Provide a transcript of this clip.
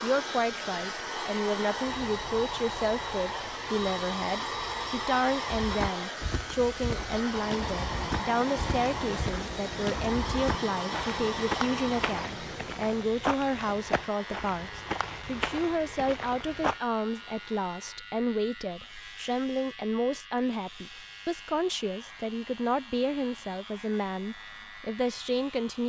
You're quite right, and you have nothing to reproach yourself with. He never had. He turned and ran, choking and blinded, down the staircases that were empty of life to take refuge in a cab and go to her house across the parks. He drew herself out of his arms at last and waited, trembling and most unhappy. He was conscious that he could not bear himself as a man if the strain continued.